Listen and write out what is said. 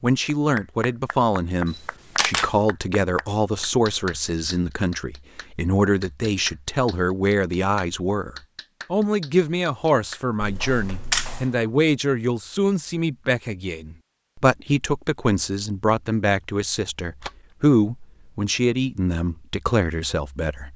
When she learnt what had befallen him, she called together all the sorceresses in the country, in order that they should tell her where the eyes were. "Only give me a horse for my journey, and I wager you'll soon see me back again." But he took the quinces and brought them back to his sister, who, when she had eaten them, declared herself better.